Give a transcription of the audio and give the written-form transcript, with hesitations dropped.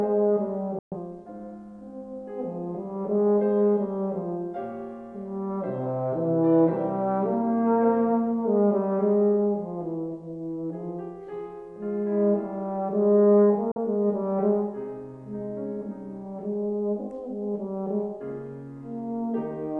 (no speech)